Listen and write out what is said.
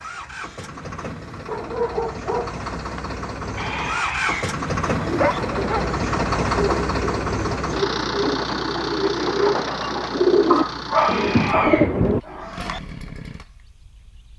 (no speech)